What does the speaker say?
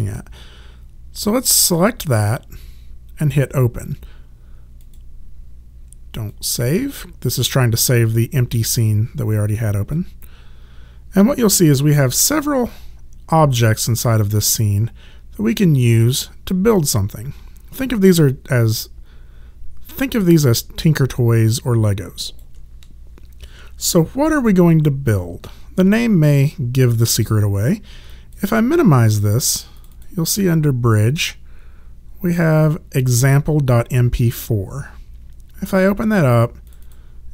at. So let's select that and hit open. Don't save. This is trying to save the empty scene that we already had open. And what you'll see is we have several objects inside of this scene that we can use to build something. Think of these as Tinker Toys or Legos. So what are we going to build? The name may give the secret away. If I minimize this, you'll see under Bridge, we have example.mp4. If I open that up,